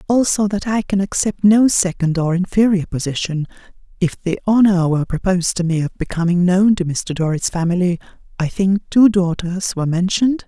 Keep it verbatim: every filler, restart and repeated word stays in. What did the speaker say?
Also that I can accept no second or inferior position. If the honour were proposed to me of becoming known to Mister Dorrit's family, I think two daughters were mentioned.